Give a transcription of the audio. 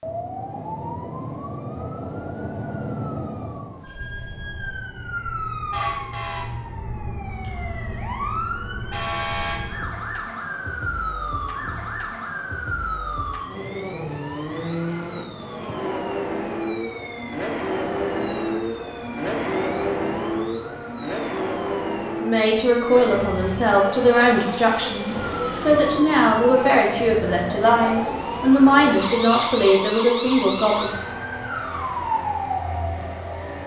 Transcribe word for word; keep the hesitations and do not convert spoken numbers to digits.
Made to recoil upon themselves to their own destruction, so that now there were very few of them left alive, and the miners did not believe there was a single goblin.